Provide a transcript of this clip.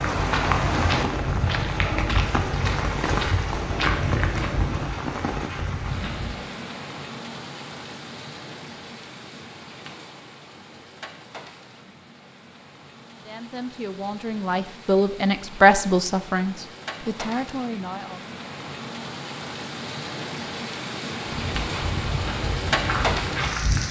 Damn them to your wandering life full of inexpressible sufferings. The territory now